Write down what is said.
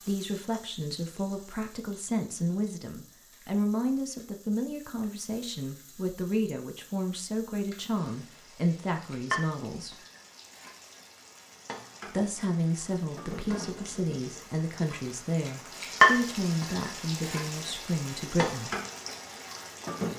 These reflections are full of practical sense and wisdom, and remind us of the familiar conversation with the reader which forms so great a charm in Thackeray's novels. Thus, having settled the peace of the cities and the countries there, he returned back in the beginning of spring to Britain.